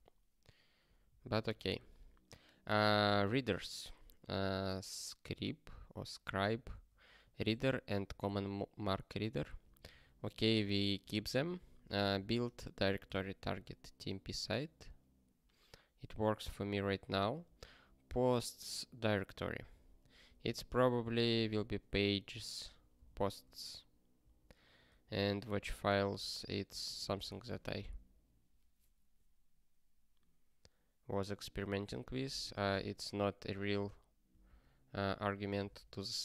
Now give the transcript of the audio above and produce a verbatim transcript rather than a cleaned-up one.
But okay. Uh, readers. Uh, scribe or scribe reader and common mark reader. Okay, we keep them. Uh, build directory target T M P site. It works for me right now. Posts directory. It's probably will be pages, posts, and watch files. It's something that I was experimenting with. Uh, it's not a real uh, argument to the